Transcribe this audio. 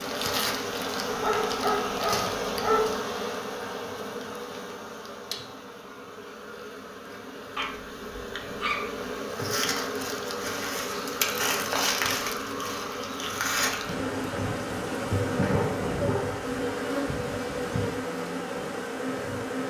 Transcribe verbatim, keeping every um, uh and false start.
(no speech)